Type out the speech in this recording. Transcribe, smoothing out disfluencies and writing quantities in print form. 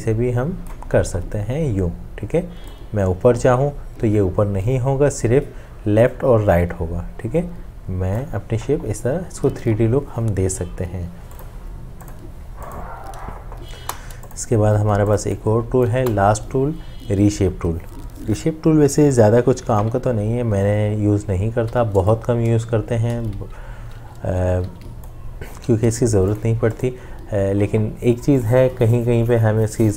इसे भी हम कर सकते हैं यूँ, ठीक है। मैं ऊपर चाहूँ तो ये ऊपर नहीं होगा, सिर्फ लेफ़्ट और राइट होगा, ठीक है। मैं अपनी शेप इस तरह इसको 3D लुक हम दे सकते हैं। इसके बाद हमारे पास एक और टूल है, last tool reshape tool. Reshape tool वैसे ज़्यादा कुछ काम का तो नहीं है, मैंने यूज़ नहीं करता, बहुत कम यूज़ करते हैं क्योंकि इसकी ज़रूरत नहीं पड़ती। लेकिन एक चीज़ है, कहीं कहीं पे हमें इसकी